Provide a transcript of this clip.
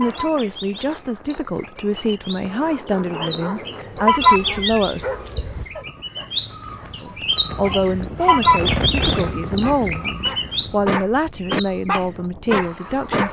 notoriously just as difficult to recede from a high standard of living as it is to lower it, although in the former case the difficulty is a moral one, while in the latter it may involve a material deduction